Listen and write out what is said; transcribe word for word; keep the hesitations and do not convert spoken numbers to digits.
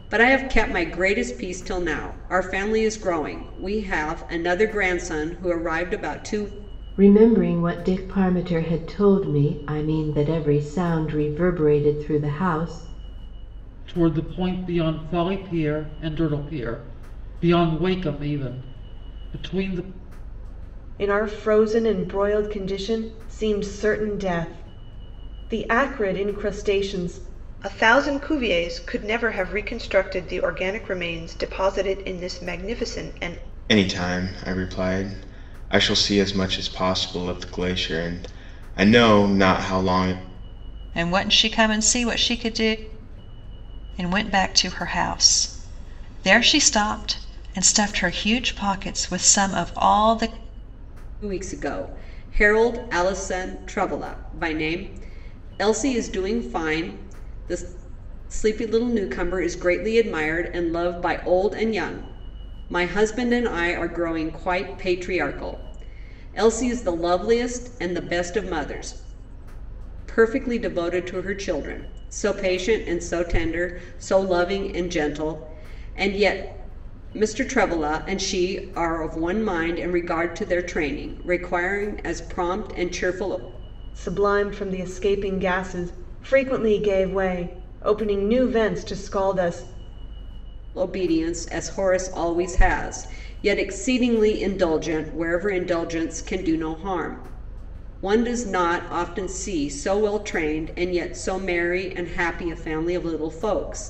But I have kept my greatest peace till now. Our family is growing. We have another grandson who arrived about two... Remembering what Dick Parmiter had told me, I mean that every sound reverberated through the house, toward the point beyond Folly Pier and Dirtle Pier, beyond Wakeham even, between the... In our frozen and broiled condition seemed certain death. The acrid incrustations, a thousand Cuviers could never have reconstructed the organic remains deposited in this magnificent and... Any time, I replied. I shall see as much as possible of the glacier, and I know not how long it... And wouldn't she come and see what she could do? And went back to her house. There she stopped and stuffed her huge pockets with some of all the... Two weeks ago, Harold Allison Travella, by name. Elsie is doing fine. The sleepy little newcomer is greatly admired and loved by old and young. My husband and I are growing quite patriarchal. Elsie is the loveliest and the best of mothers, perfectly devoted to her children, so patient and so tender, so loving and gentle, and yet Mister Travella and she are of one mind in regard to their training, requiring as prompt and cheerful... Sublimed from the escaping gases, frequently gave way, opening new vents to scald us. Obedience, as Horace always has, yet exceedingly indulgent wherever indulgence can do no harm. One does not often see so well trained and yet so merry and happy a family of little folks.